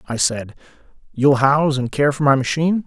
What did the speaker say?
I said. "You'll house and care for my machine?"